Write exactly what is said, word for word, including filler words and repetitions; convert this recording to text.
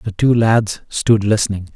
The two lads stood listening.